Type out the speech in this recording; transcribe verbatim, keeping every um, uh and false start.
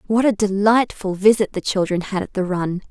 What a delightful visit the children had at the run.